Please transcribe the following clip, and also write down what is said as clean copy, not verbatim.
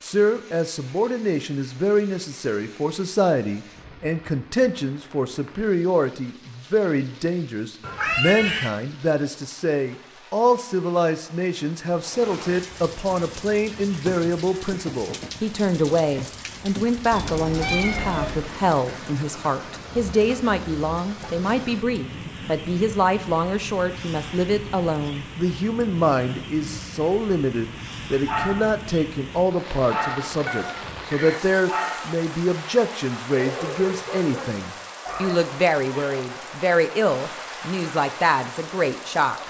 serve as subordination is very necessary for society and contentions for superiority very dangerous. Mankind, that is to say, all civilized nations have settled it upon a plain invariable principle. He turned away and went back along the green path with hell in his heart. His days might be long, they might be brief, but be his life long or short, he must live it alone. The human mind is so limited that it cannot take in all the parts of a subject, so that there may be objections raised against anything. You look very worried, very ill. News like that is a great shock.